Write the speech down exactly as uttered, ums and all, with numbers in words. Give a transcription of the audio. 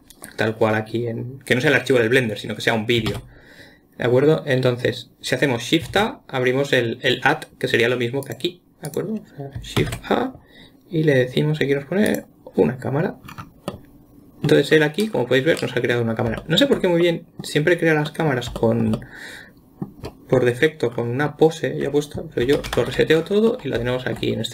tal cual aquí, en, que no sea el archivo del Blender, sino que sea un vídeo. ¿De acuerdo? Entonces, si hacemos Shift A, abrimos el, el add, que sería lo mismo que aquí. ¿De acuerdo? O sea, Shift A, y le decimos que queremos poner una cámara. Entonces él aquí, como podéis ver, nos ha creado una cámara. No sé por qué muy bien, siempre crea las cámaras con por defecto con una pose ya puesta, pero yo lo reseteo todo y la tenemos aquí en este